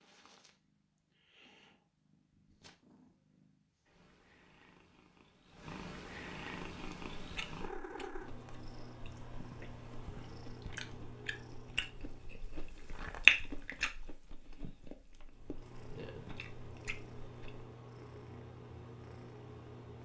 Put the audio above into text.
(no speech)